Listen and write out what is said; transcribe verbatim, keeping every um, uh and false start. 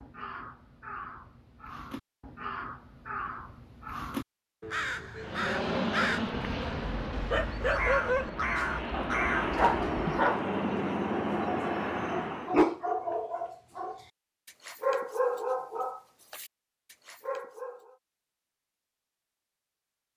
(no speech)